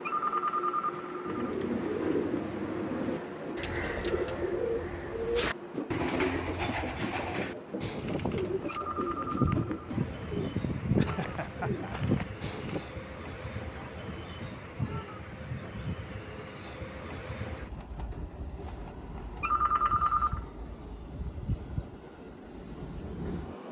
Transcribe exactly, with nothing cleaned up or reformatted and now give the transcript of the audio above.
(no speech)